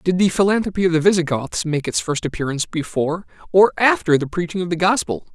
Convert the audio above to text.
Did the philanthropy of the Visigoths make its first appearance before or after the preaching of the gospel?